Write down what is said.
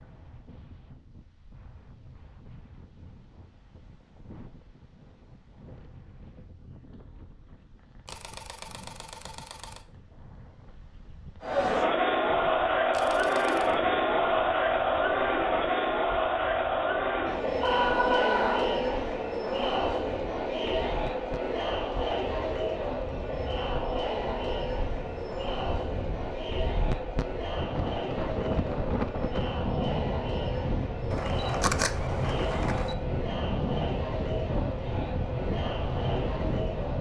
(no speech)